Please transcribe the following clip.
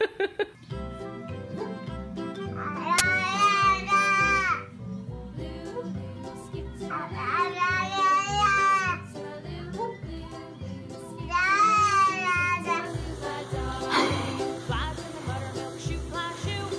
(no speech)